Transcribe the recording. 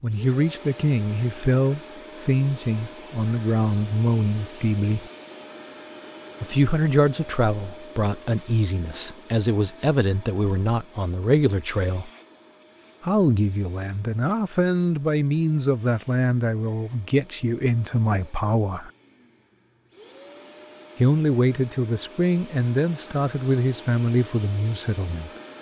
When he reached the king, he fell fainting on the ground, moaning feebly. A few hundred yards of travel brought uneasiness, as it was evident that we were not on the regular trail. "I'll give you land enough, and by means of that land I will get you into my power." He only waited till the spring and then started with his family for the new settlement.